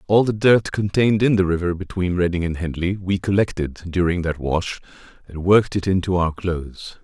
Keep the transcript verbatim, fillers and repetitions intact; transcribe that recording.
All the dirt contained in the river between Reading and Hendley we collected during that wash and worked it into our clothes.